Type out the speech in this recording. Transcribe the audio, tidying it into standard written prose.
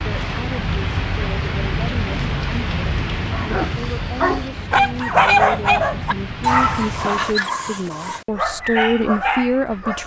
They were only restrained by warding off some pre-concerted stigma, or stored in fear of betrayal.